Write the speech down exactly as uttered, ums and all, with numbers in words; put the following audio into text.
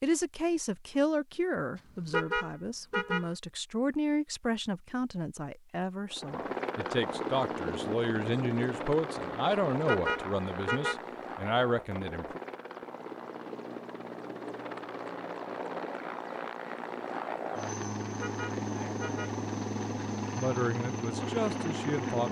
"It is a case of kill or cure," observed Pybus, with the most extraordinary expression of countenance I ever saw. "It takes doctors, lawyers, engineers, poets, and I don't know what to run the business, and I reckon that imp- Muttering it was just as she had thought